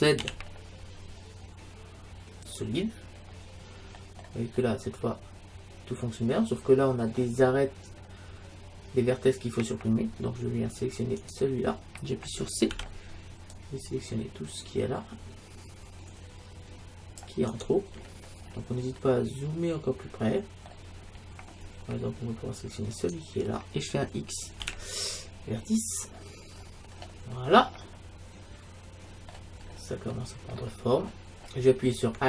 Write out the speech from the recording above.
Z. Solide. Vous voyez que là, cette fois, tout fonctionne bien. Sauf que là, on a des arêtes, des vertex qu'il faut supprimer. Donc je viens sélectionner celui-là. J'appuie sur C. Je vais sélectionner tout ce qui est là, qui est en trop. Donc on n'hésite pas à zoomer encore plus près. Par exemple, on va pouvoir sélectionner celui qui est là. Et je fais un X. Vertice. Voilà. Ça commence à prendre forme. J'appuie sur A.